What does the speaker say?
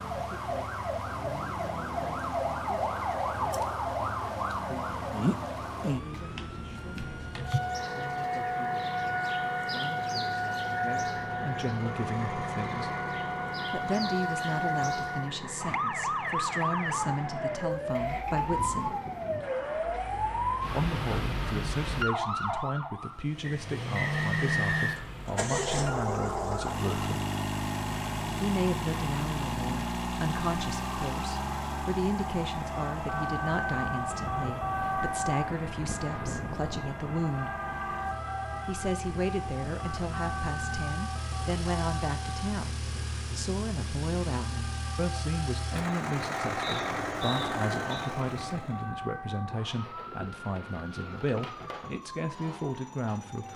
Generally giving up of things. But Dundee was not allowed to finish his sentence, for Strawn was summoned to the telephone by Whitson. On the whole, the associations entwined with the pugilistic art by this artist are much in the manner of Isaac Walton. He may have lived an hour or more, unconscious of course, for the indications are that he did not die instantly, but staggered a few steps, clutching at the wound. He says he waited there until 10:30, then went on back to town, sore in a boiled outline. The first scene was eminently successful, but as it occupied a second in its representation, and 5 9s in the bill, it scarcely afforded ground for a